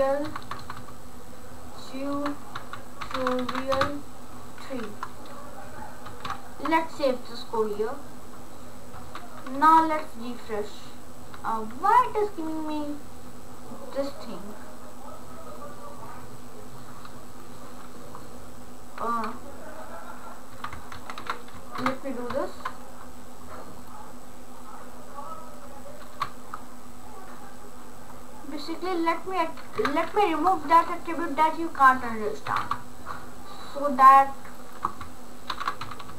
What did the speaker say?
tutorial 3. Let's save this code here. Now let's refresh. Why it is giving me this thing? Let me do this. Basically, let me remove that attribute that you can't understand, so that